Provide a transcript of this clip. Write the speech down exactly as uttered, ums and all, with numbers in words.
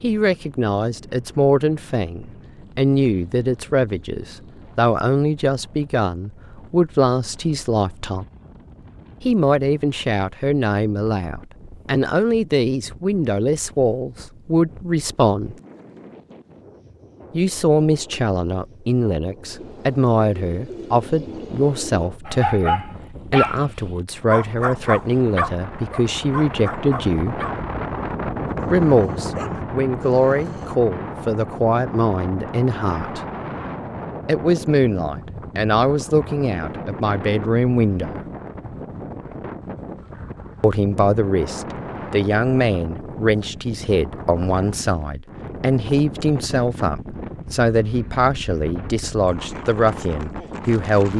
He recognized its mordant fang and knew that its ravages, though only just begun, would last his lifetime. He might even shout her name aloud, and only these windowless walls would respond. You saw Miss Challoner in Lennox, admired her, offered yourself to her, and afterwards wrote her a threatening letter because she rejected you. Remorse, when glory called for the quiet mind and heart. It was moonlight, and I was looking out of my bedroom window. Caught him by the wrist. The young man wrenched his head on one side and heaved himself up so that he partially dislodged the ruffian who held him.